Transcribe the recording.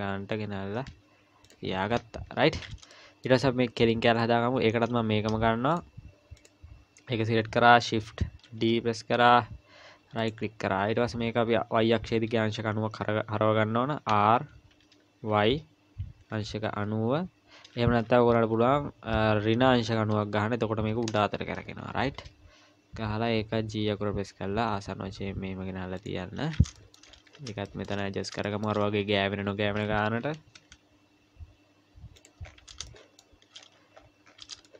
ගන්නට ගෙනල්ලා තියාගත්තා. රයිට්. ඊට පස්සේ මේ කෙලින් කැල හදාගමු. ඒකටත් මම මේකම ගන්නවා. ඒක සිලෙක්ට් කරා shift D press කරා right click කරා. ඊට පස්සේ මේක අපි y අක්ෂයේ දිගේ අංශක 90ක් හරව ගන්න ඕන. r y අංශක 90. එහෙම නැත්නම් ඔයාලට පුළුවන් ඍණ අංශක 90ක් ගන්න. එතකොට මේක උඩ අතට කරකිනවා. right. ගහලා ඒක G අකුර press කරලා ආසන්න වශයෙන් මෙහෙම ගෙනල්ලා තියන්න. ඒකත් මෙතන adjust කරගමු. අර වගේ ගෑවෙන නොගෑවෙන ගානට.